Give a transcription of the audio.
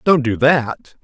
Don't do that.